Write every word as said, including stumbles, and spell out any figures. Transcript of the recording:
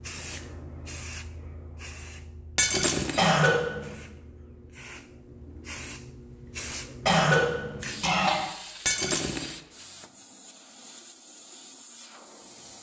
(no speech)